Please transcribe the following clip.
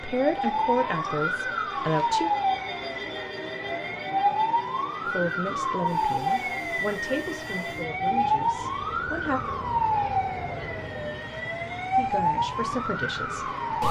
Pared and cored apples, allow 2 full of minced lemon peel, 1 tablespoonful of lemon juice, 1/2 garnish for supper dishes.